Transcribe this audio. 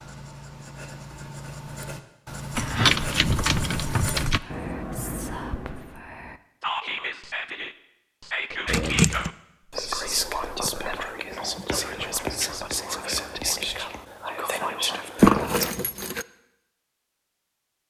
(no speech)